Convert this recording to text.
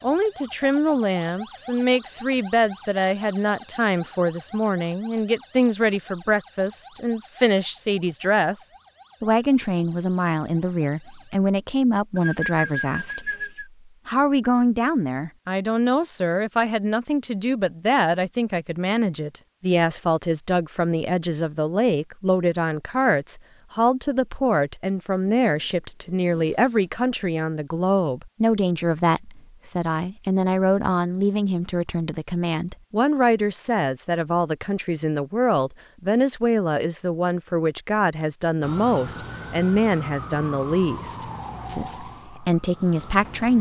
only to trim the lamps and make 3 beds that I had not time for this morning, and get things ready for breakfast, and finish Sadie's dress." The wagon train was a mile in the rear, and when it came up, one of the drivers asked, "How are we going down there?" "I don't know, sir. If I had nothing to do but that, I think I could manage it. The asphalt is dug from the edges of the lake, loaded on carts, hauled to the port, and from there shipped to nearly every country on the globe." "No danger of that," said I, and then I rode on, leaving him to return to the command. One writer says that of all the countries in the world, Venezuela is the one for which God has done the most and man has done the least. And taking his pack train